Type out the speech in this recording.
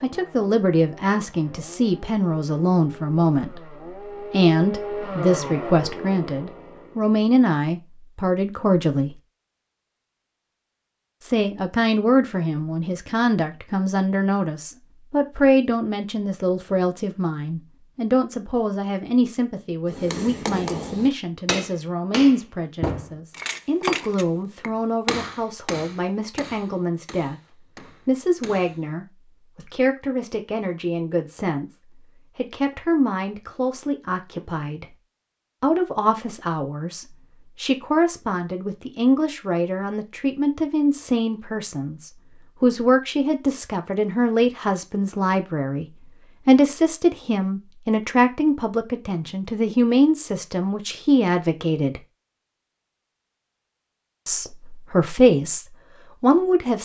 I took the liberty of asking to see Penrose alone for a moment, and, this request granted, Romayne and I parted cordially. Say a kind word for him when his conduct comes under notice. But pray don't mention this little frailty of mine, and don't suppose I have any sympathy with his weak-minded submission to Mrs. Romayne's prejudices." In the gloom thrown over the household by Mr. Engelman's death, Mrs. Wagner, with characteristic energy and good sense, had kept her mind closely occupied. Out of office hours, she corresponded with the English writer on the treatment of insane persons, whose work she had discovered in her late husband's library, and assisted him in attracting public attention to the humane system which he advocated. Her face, one would have